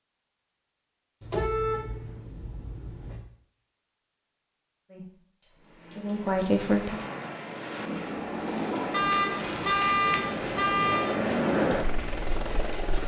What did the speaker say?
Wait, keeping quietly for a time.